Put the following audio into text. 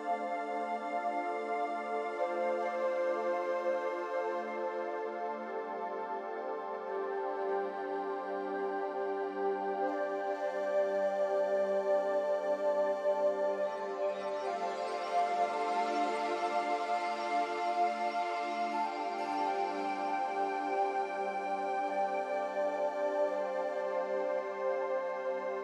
(no speech)